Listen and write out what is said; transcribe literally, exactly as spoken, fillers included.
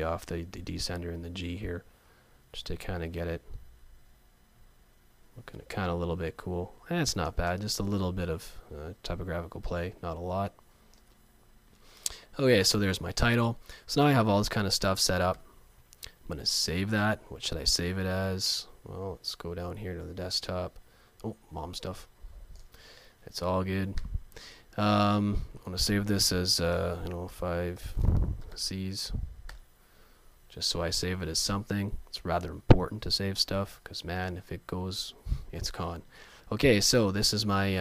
off the, the descender and the G here, just to kind of get it looking kind of a little bit cool. And it's not bad, just a little bit of uh, typographical play, not a lot. Okay, so there's my title. So now I have all this kind of stuff set up. I'm going to save that. What should I save it as? Well, let's go down here to the desktop. Oh, mom stuff. It's all good. Um, I want to save this as uh, you know, five C's, just so I save it as something. It's rather important to save stuff, because man, if it goes, it's gone. Okay, so this is my